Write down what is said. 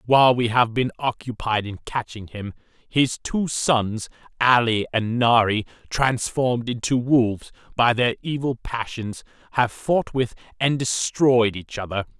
While we have been occupied in catching him, his 2 sons, Ali and Nari, transformed into wolves by their evil passions, have fought with and destroyed each other.